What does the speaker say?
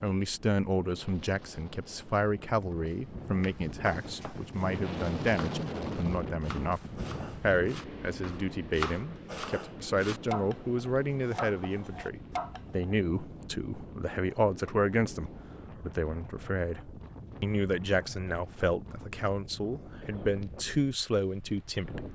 Only stern orders from Jackson kept his fiery cavalry from making attacks which might have done damage, but not damage enough. Harry, as his duty bade him, kept beside his general, who was riding near the head of the infantry. They knew, too, of the heavy odds that were against them, but they were not afraid. He knew that Jackson now felt that the council had been too slow and too timid.